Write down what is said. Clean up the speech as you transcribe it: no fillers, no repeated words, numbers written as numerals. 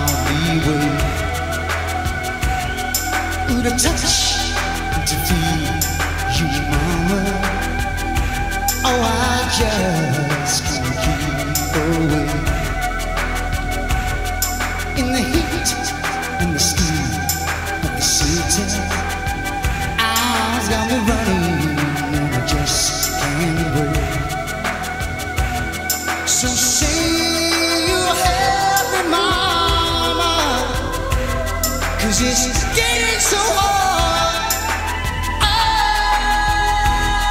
To touch, to feel you, mama. Oh, I just can't keep away. In the heat and the steam of the city, eyes got me running and I just can't wait. So say you help me, mama, 'cause it's getting so hard.